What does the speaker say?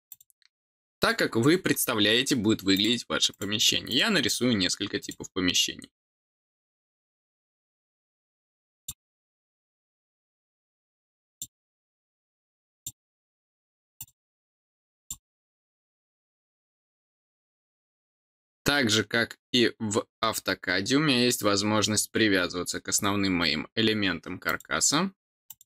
Так как вы представляете, будет выглядеть ваше помещение. Я нарисую несколько типов помещений. Так же, как и в AutoCAD, у меня есть возможность привязываться к основным моим элементам каркаса.